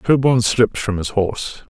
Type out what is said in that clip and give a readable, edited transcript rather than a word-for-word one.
Who once slipped from his horse.